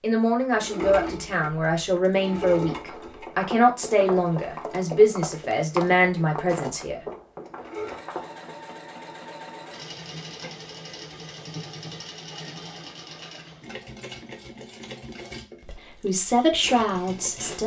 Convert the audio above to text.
In the morning I shall go up to town, where I shall remain for a week. I cannot stay longer, as business affairs demand my presence here. Whose severed shrouds still